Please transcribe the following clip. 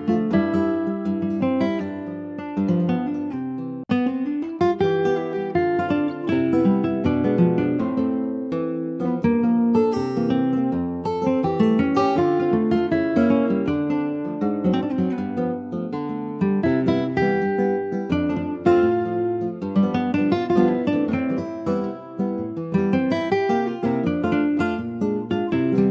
(no speech)